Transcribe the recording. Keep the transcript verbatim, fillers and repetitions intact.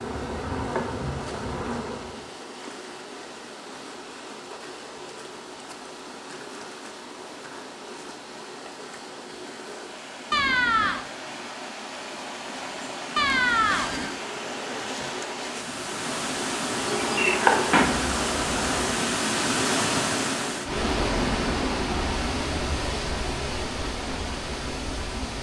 (no speech)